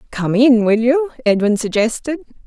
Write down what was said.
"Come in, will you?" Edwin suggested.